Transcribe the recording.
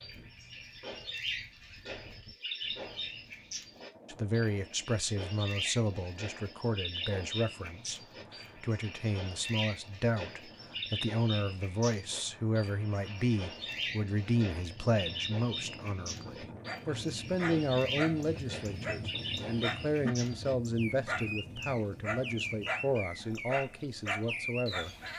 The very expressive monosyllable just recorded bears reference to entertain the smallest doubt that the owner of the voice, whoever he might be, would redeem his pledge most honorably. For suspending our own legislatures and declaring themselves invested with power to legislate for us in all cases whatsoever,